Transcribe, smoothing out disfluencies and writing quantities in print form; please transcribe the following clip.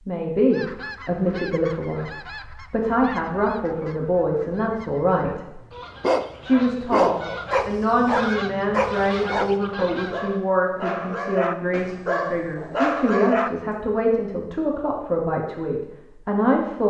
"Maybe," admitted the little one, "but I have Raffle from the boys, and that's all right." She was tall, and not even the man's ragged overcoat which she wore could conceal a graceful figure. "You two youngsters have to wait until 2 o'clock for a bite to eat, and I'm full